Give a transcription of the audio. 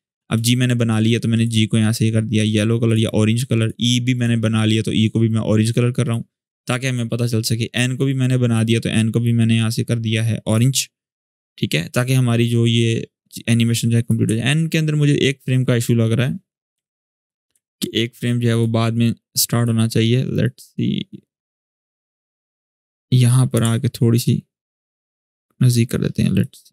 अब जी मैंने बना लिया तो मैंने जी को यहाँ से कर दिया येलो कलर या ऑरेंज कलर। ई भी मैंने बना लिया तो ई को भी मैं ऑरेंज कलर कर रहा हूँ ताकि हमें पता चल सके। एन को भी मैंने बना दिया तो एन को भी मैंने यहाँ से कर दिया है ऑरेंज, ठीक है, ताकि हमारी जो ये एनिमेशन जो है कंप्लीट हो जाए। एन के अंदर मुझे एक फ्रेम का इशू लग रहा है कि एक फ्रेम जो है वो बाद में स्टार्ट होना चाहिए। लेट्स सी, यहाँ पर आके थोड़ी सी नज़दीक कर देते हैं। लेट्स